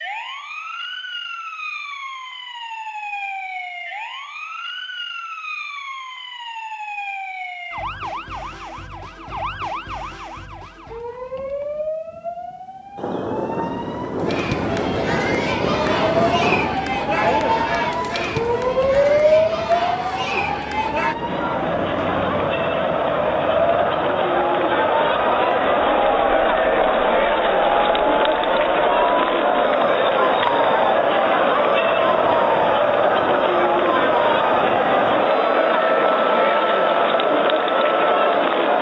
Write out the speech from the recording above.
(no speech)